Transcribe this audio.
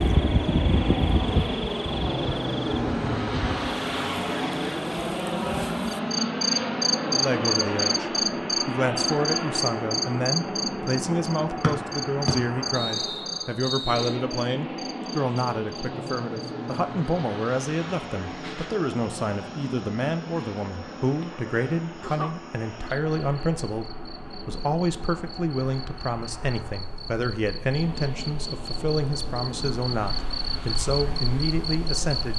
Leg over the edge. He glanced forward at Usanga, and then, placing his mouth close to the girl's ear, he cried, "Have you ever piloted a plane?" The girl nodded a quick affirmative. The hut and boma were as they had left them, but there was no sign of either the man or the woman, who, degraded, cunning, and entirely unprincipled, was always perfectly willing to promise anything, whether he had any intentions of fulfilling his promises or not, and so immediately assented